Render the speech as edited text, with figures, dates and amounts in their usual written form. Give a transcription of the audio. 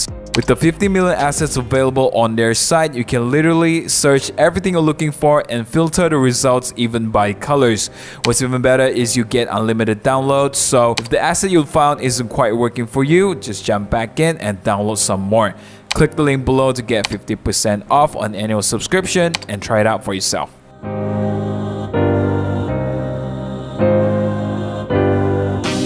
With the 50 million assets available on their site, you can literally search everything you're looking for and filter the results even by colors. What's even better is you get unlimited downloads, so if the asset you found isn't quite working for you, just jump back in and download some more. Click the link below to get 50% off on annual subscription and try it out for yourself.